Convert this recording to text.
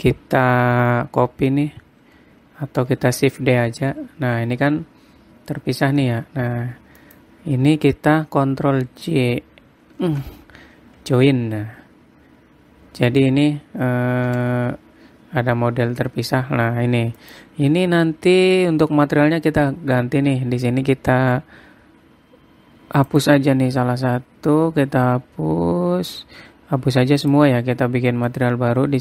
kita copy nih atau kita shift D aja. Nah ini kan terpisah nih ya. Nah ini kita Ctrl J join. Nah jadi ini ada model terpisah. Nah ini nanti untuk materialnya kita ganti nih. Di sini kita hapus aja nih salah satu, kita hapus aja semua ya. Kita bikin material baru di